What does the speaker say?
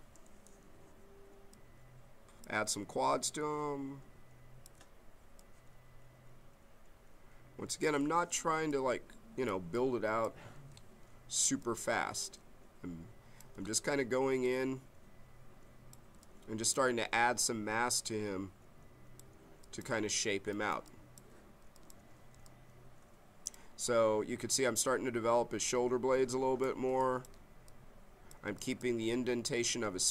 Add some quads to them. Once again, I'm not trying to, like, you know, build it out super fast. I'm just kind of going in and just starting to add some mass to him to kind of shape him out. So you can see I'm starting to develop his shoulder blades a little bit more. I'm keeping the indentation of his